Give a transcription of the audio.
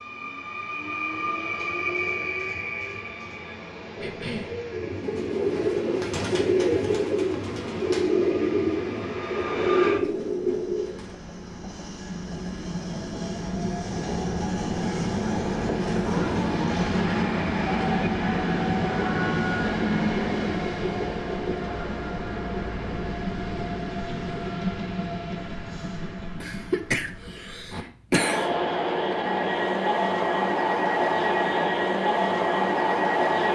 (no speech)